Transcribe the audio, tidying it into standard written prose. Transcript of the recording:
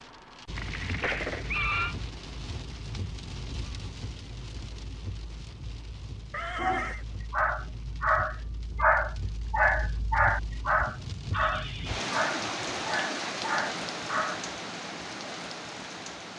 (no speech)